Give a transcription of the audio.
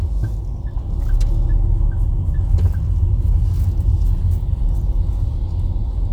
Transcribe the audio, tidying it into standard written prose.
(no speech)